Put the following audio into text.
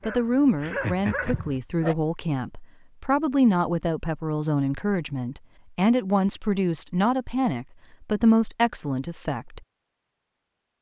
But the rumor ran quickly through the whole camp, probably not without Pepperell's own encouragement, and at once produced not a panic, but the most excellent effect.